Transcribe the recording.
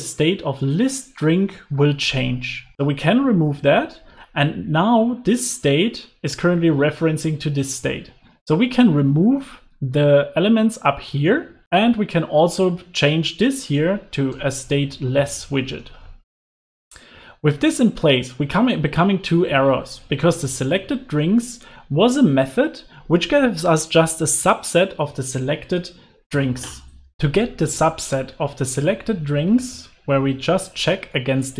state of list drink will change. So we can remove that. And now this state is currently referencing to this state. So we can remove the elements up here, and we can also change this here to a stateless widget. With this in place, we becoming 2 errors because the selected drinks was a method which gives us just a subset of the selected drinks. To get the subset of the selected drinks, where we just check against